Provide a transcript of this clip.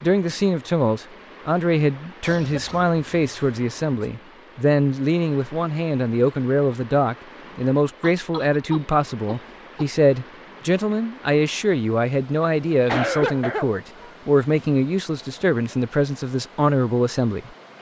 During the scene of tumult, Andre had turned his smiling face towards the assembly. Then, leaning with one hand on the oaken rail of the dock, in the most graceful attitude possible, he said, "Gentlemen, I assure you I had no idea of insulting the court, or of making a useless disturbance in the presence of this honorable assembly."